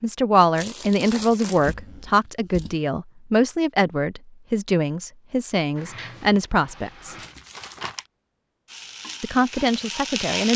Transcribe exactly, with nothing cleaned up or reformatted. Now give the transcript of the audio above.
Mister Waller, in the intervals of work, talked a good deal, mostly of Edward, his doings, his sayings, and his prospects. The confidential secretary and